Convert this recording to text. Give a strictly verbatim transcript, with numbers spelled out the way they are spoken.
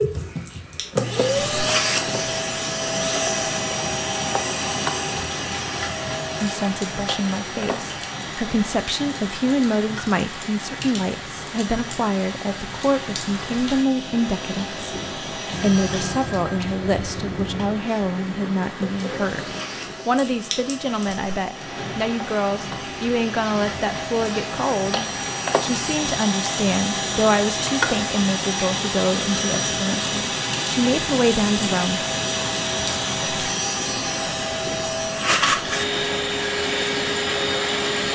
Scented brushing my face. Her conception of human motives might, in certain lights, have been acquired at the court of some kingdom in decadence, and there were several in her list of which our heroine had not even heard. One of these city gentlemen, I bet. Now you girls, you ain't gonna let that floor get cold. She seemed to understand, though I was too faint and miserable to go into explanation. She made her way down to Rome.